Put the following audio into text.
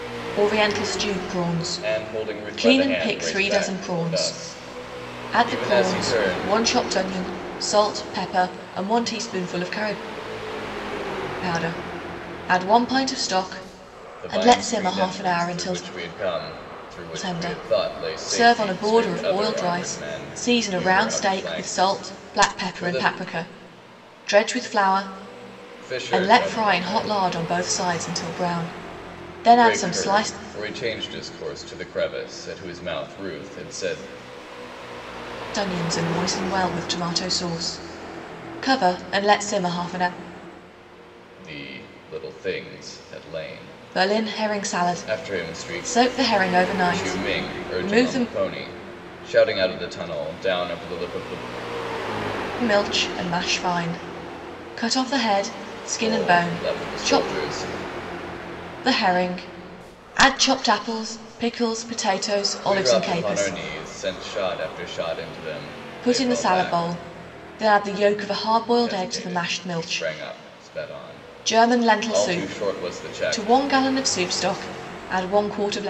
Oriental stewed prawns. Clean and pick 3 dozen prawns. Add the prawns, 1 chopped onion, salt, pepper and 1 teaspoonful of curry powder. Add 1 pint of stock and let simmer half an hour until tender. Serve on a border of oiled rice. Season a round steak with salt, black pepper and paprika. Dredge with flour and let fry in hot lard on both sides until brown. Then add some sliced... For he changed his course to the crevice at whose mouth Ruth had said onions and moisten well with tomato sauce. Cover and let simmer half an hour. The little things had lain. Berlin herring salad. After him streaked. Soak the herring overnight. Xu Ming urging on the pony, shouting out of the tunnel, down over the lip of the... Milch and mash fine. Cut off the head, skin and bone. Chop the herring. Add chopped apples, pickles, potatoes, olives and capers. On our knees, sent shot after shot into them. Put in the salad bowl. Then add the yolk of a hard-boiled egg to the mashed milch. Sprang up, spat on. German lentil soup. Too short was the check. To 1 gallon of soup stock, add 1 quart of